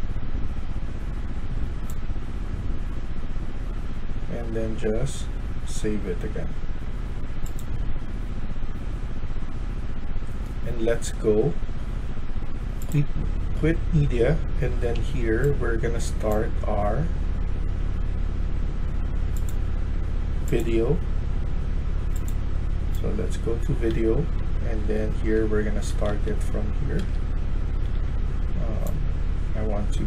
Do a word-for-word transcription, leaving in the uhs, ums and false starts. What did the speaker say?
and then just save it again. And let's go quit, quit media, and then here we're gonna start our video. So let's go to video, and then here we're gonna start it from here. um, I want to